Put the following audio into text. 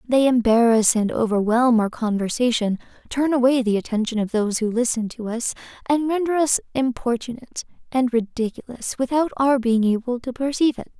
They embarrass and overwhelm our conversation, turn away the attention of those who listen to us, and render us importunate and ridiculous without our being able to perceive it.